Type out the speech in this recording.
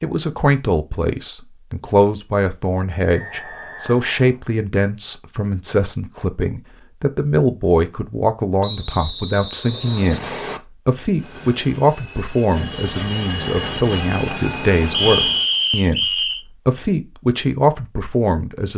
It was a quaint old place, enclosed by a thorn hedge, so shapely and dense from incessant clipping that the mill boy could walk along the top without sinking in, a feat which he often performed as a means of filling out his day's work.